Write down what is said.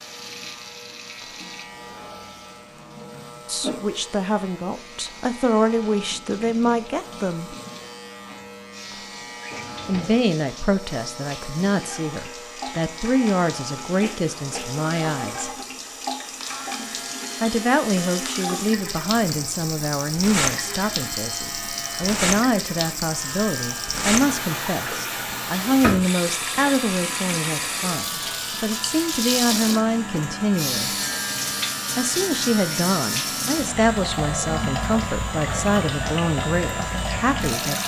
which they haven't got. I thoroughly wish that they might get them. In vain I protest that I could not see her. That 3 yards is a great distance to my eyes. I devoutly hoped she would leave it behind in some of our numerous stopping places, and with an eye to that possibility, I must confess, I hung it in the most out-of-the-way corner I could find, but it seemed to be on her mind continually. As soon as she had gone, I established myself in comfort by the side of a blown grate, happy that